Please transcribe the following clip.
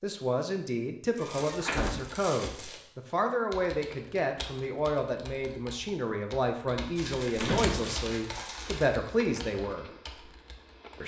This was, indeed, typical of the Spencer Code. The farther away they could get from the oil that made the machinery of life run easily and noiselessly, the better pleased they were.